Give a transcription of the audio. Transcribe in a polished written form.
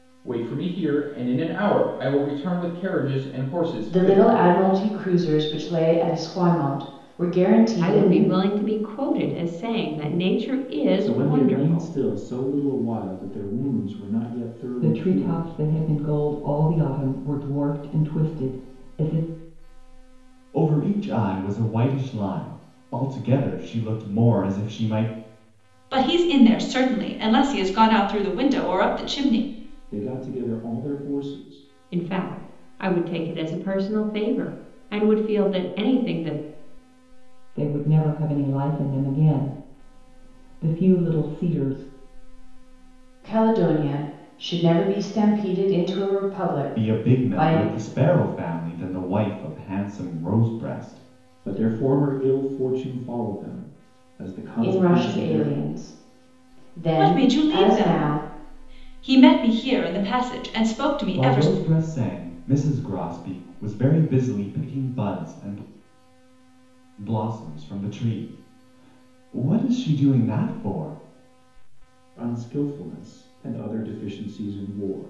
Wait for me here, and in an hour I will return with carriages and horses. The little Admiralty cruisers which lay at Esquimalt were guaranteed. I would be willing to be quoted as saying that nature is wonderful. So when they remained still so little a while that their wounds were not yet thoroughly healed. The treetops that had been gold all the autumn were dwarfed and twisted, as if... Over each eye was a whitish line. Altogether, she looked more as if she might... But he's in there, certainly, unless he has gone out through the window or up the chimney. They got together all their forces. In fact, I would take it as a personal favor, and would feel that anything that... They would never have any life in them again. The few little cedars. Caledonia should never be stampeded into a republic. Be a big member of the Sparrow family than the wife of handsome Rosebreast. But their former ill fortune followed them, as the consequence in Russian aliens. Then, what made you leave them? Now, he met me here in the passage and spoke to me while Rosebreast sang, Mrs. Grosby was very busily picking buds and blossoms from the tree. What is she doing that for? Unskillfulness and other deficiencies in war.